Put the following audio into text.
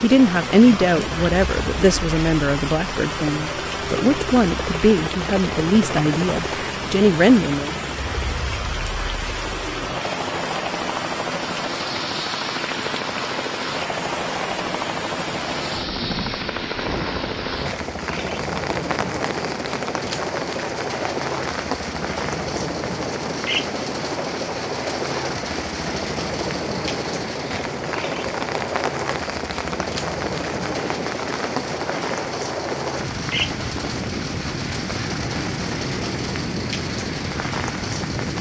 He didn't have any doubt whatever that this was a member of the Blackbird family, but which one it could be he hadn't the least idea. Jenny Wren will know.